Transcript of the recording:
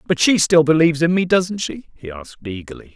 "But she still believes in me, doesn't she?" he asked eagerly.